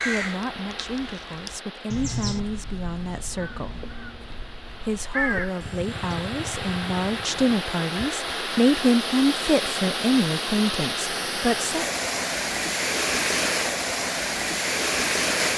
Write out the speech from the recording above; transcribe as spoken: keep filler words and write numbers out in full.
He had not much intercourse with any families beyond that circle. His horror of late hours and large dinner parties made him unfit for any acquaintance, but set